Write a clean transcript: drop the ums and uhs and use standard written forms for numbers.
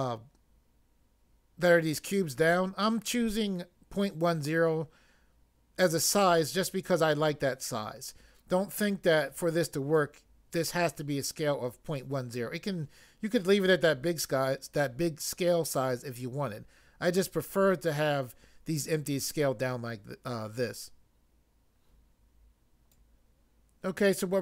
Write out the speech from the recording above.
that are these cubes down. I'm choosing 0.10 as a size just because I like that size. Don't think that for this to work, this has to be a scale of 0.10. You could leave it at that big scale size if you wanted. I just prefer to have these empties scaled down like this. Okay, so what